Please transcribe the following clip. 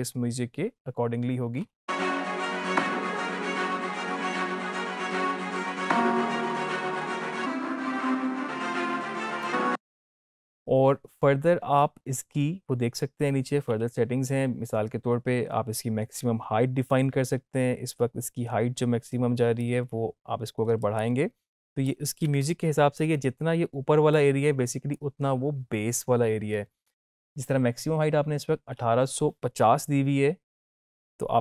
इस म्यूजिक के अकॉर्डिंगली होगी। और फर्दर आप इसकी वो देख सकते हैं, नीचे फर्दर सेटिंग्स हैं। मिसाल के तौर पे आप इसकी मैक्सिमम हाइट डिफाइन कर सकते हैं। इस वक्त इसकी हाइट जो मैक्सिमम जा रही है वो आप इसको अगर बढ़ाएंगे तो ये इसकी म्यूज़िक के हिसाब से ये जितना ये ऊपर वाला एरिया है बेसिकली उतना वो बेस वाला एरिया है। जिस तरह मैक्सिमम हाइट आपने इस वक्त 1850 दी हुई है, तो आप